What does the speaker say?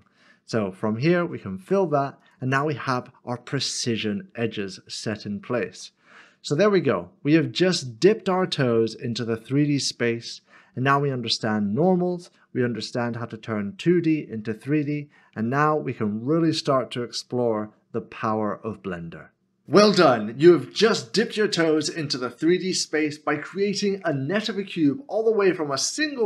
So from here, we can fill that, and now we have our precision edges set in place. So there we go. We have just dipped our toes into the 3D space, and now we understand normals, we understand how to turn 2D into 3D, and now we can really start to explore the power of Blender. Well done! You have just dipped your toes into the 3D space by creating a net of a cube all the way from a single